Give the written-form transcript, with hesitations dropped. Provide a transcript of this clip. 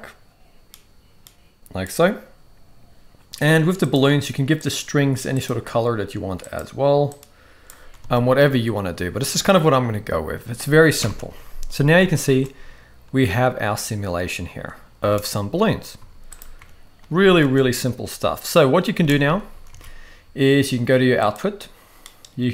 like so. And with the balloons, you can give the strings any sort of color that you want as well. Whatever you want to do, but this is kind of what I'm going to go with. It's very simple. So now you can see we have our simulation here of some balloons. Really, really simple stuff. So what you can do now is you can go to your output. You